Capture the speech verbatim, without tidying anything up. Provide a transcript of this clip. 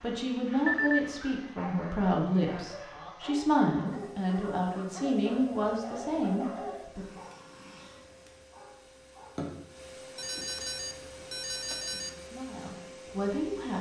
but she would not let it speak from her proud lips. She smiled, and to outward seeming was the same. Whether you have